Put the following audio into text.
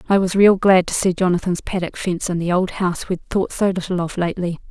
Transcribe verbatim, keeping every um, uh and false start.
I was real glad to see Jonathan's paddock fence in the old house we'd thought so little of lately.